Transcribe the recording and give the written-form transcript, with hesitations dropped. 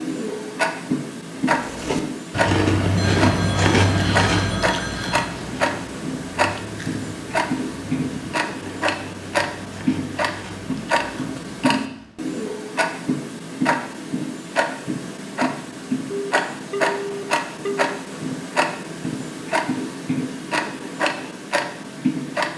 (no speech)